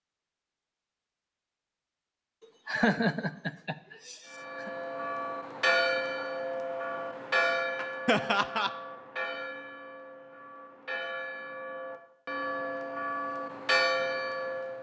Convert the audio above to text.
(no speech)